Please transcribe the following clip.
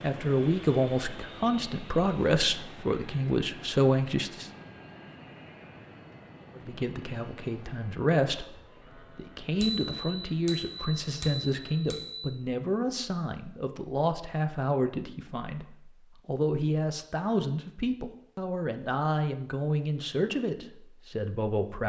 After a week of almost constant progress, for the king was so anxious to give the cavalcade time to rest, they came to the frontiers of Princess Zenza's kingdom, but never a sign of the lost half-hour did he find, although he asked thousands of people. "And I am going in search of it," said Bobo proudly.